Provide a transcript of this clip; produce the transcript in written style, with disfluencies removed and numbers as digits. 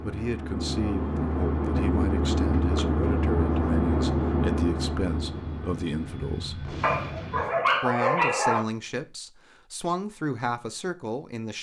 But he had conceived the hope that he might extend his hereditary dominions at the expense of the infidels. Brand of sailing ships swung through half a circle in the